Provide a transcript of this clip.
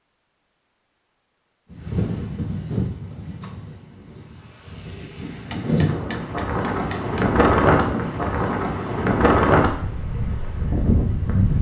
(no speech)